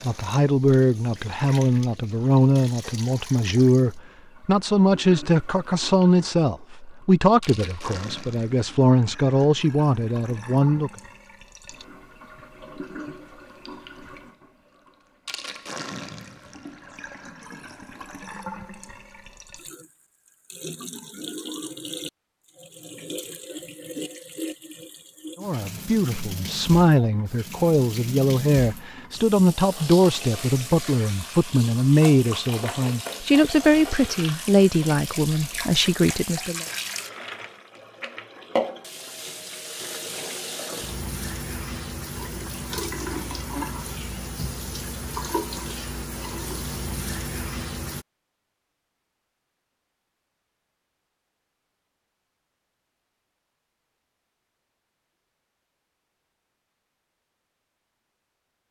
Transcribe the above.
Not to Heidelberg, not to Hamelin, not to Verona, not to Montemaggiore, not so much as to Carcassonne itself. We talked of it, of course, but I guess Florence got all she wanted out of one look. Nora, beautiful and smiling with her coils of yellow hair, stood on the top doorstep with a butler and footman and a maid or so behind. She looked a very pretty, ladylike woman as she greeted Mr. Lodge.